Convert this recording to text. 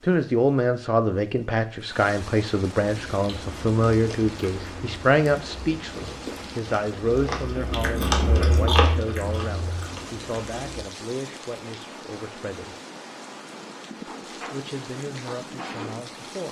As soon as the old man saw the vacant patch of sky in place of the branched column so familiar to his gaze, he sprang up speechless. His eyes rose from their hollows and showed white shows all around him. He fell back and a bluish wetness overspread him, which had been interrupted some hours before.